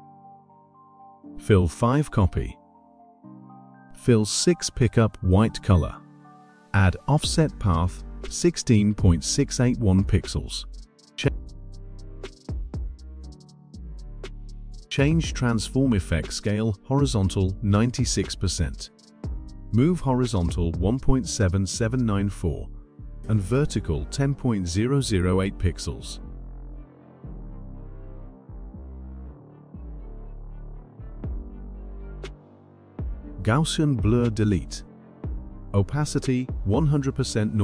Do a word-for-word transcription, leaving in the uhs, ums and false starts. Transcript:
Fill five copy. Fill six pickup white color. Add offset path sixteen point six eight one pixels. Ch Change transform effect scale horizontal ninety-six percent. Move horizontal one point seven seven nine four and vertical ten point zero zero eight pixels. Gaussian blur delete. Opacity one hundred percent.